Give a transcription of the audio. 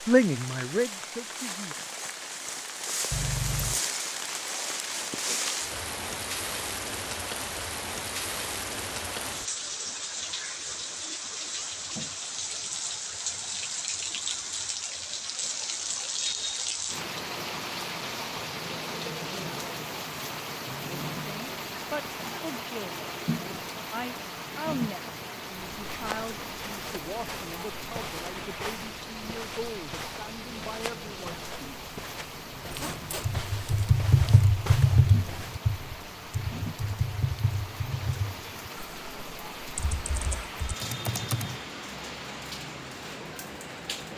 flinging my red silk to you. But forgive me. I'll never forgive you, child. I used to wash me in the tub when I was a baby 3 years old, abandoned by everyone.